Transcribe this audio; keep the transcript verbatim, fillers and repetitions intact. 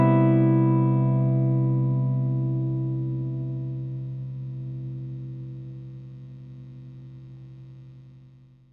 (no speech)